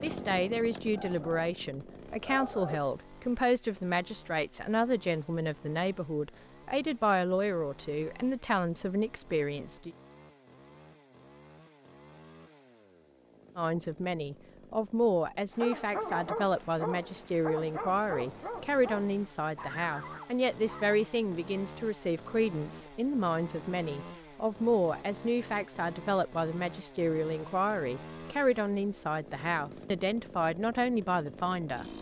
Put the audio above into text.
This day there is due deliberation, a council held, composed of the magistrates and other gentlemen of the neighbourhood, aided by a lawyer or two and the talents of an experienced minds of many, of more, as new facts are developed by the magisterial inquiry, carried on inside the house. And yet this very thing begins to receive credence in the minds of many, of more, as new facts are developed by the magisterial inquiry, carried on inside the house, identified not only by the finder,